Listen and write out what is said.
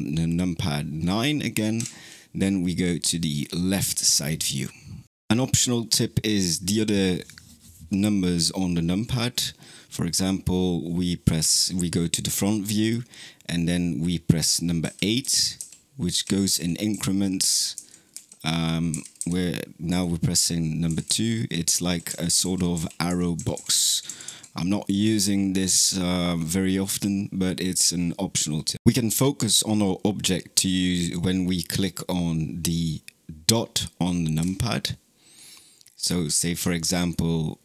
numpad 9 again. Then we go to the left side view. An optional tip is the other numbers on the numpad. For example, we go to the front view and then we press number 8, which goes in increments. Where now we're pressing number 2. It's like a sort of arrow box. I'm not using this very often, but it's an optional tip. We can focus on our object to use when we click on the dot on the numpad. So say for example,